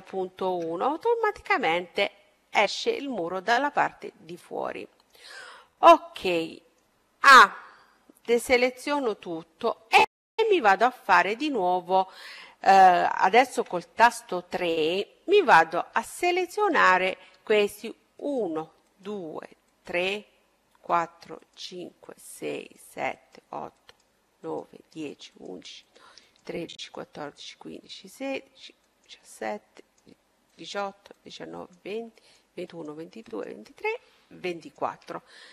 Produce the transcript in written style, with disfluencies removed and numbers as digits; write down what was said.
punto 1, automaticamente esce il muro dalla parte di fuori. Ok, deseleziono tutto e mi vado a fare di nuovo, adesso col tasto 3, mi vado a selezionare questi 1, 2, 3, 4, 5, 6, 7, 8, 9, 10, 11, 13, 14, 15, 16, 17, 18, 19, 20, 21, 22, 23, 24.